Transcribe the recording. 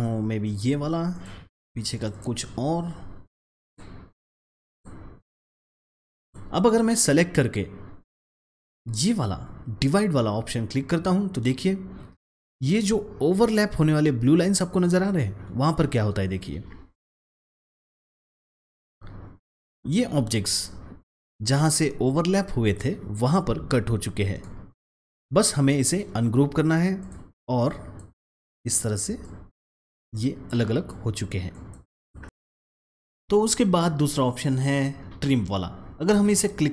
May be ये वाला, पीछे का कुछ और। अब अगर मैं सेलेक्ट करके ये वाला डिवाइड वाला ऑप्शन क्लिक करता हूं तो देखिए ये जो ओवरलैप होने वाले ब्लू लाइंस आपको नजर आ रहे हैं, वहां पर क्या होता है देखिए, ये ऑब्जेक्ट्स जहां से ओवरलैप हुए थे वहां पर कट हो चुके हैं। बस हमें इसे अनग्रुप करना है और इस तरह से ये अलग अलग हो चुके हैं। तो उसके बाद दूसरा ऑप्शन है ट्रिम वाला। अगर हम इसे क्लिक